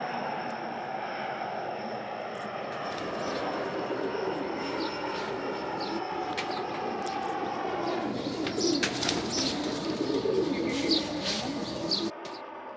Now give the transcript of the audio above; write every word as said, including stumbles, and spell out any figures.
(no speech)